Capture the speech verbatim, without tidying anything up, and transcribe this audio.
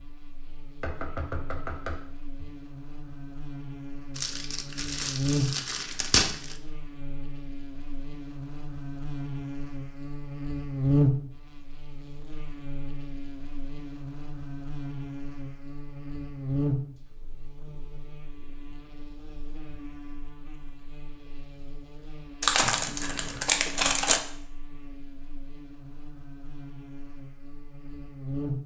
(no speech)